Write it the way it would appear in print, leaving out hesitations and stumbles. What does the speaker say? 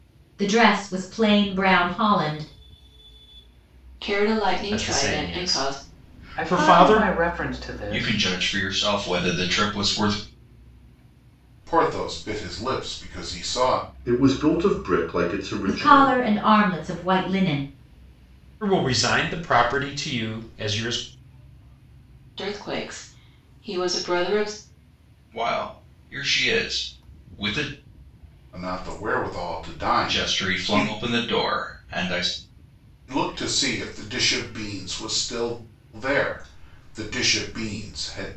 The dress was plain brown holland. Carried a lightning trident and caused... For father, my reference to this. You can judge for yourself whether the trip was worth... Porthos bit his lips because he saw it. It was built of brick like its original. With collar and armlets of white linen. Will resign the property to you as yours. Earthquakes. He was a brother of... Wow, here she is. With it... Not the wherewithal to dine. Gestury flung open the door, and I... looked to see if the dish of beans was still there. The dish of beans had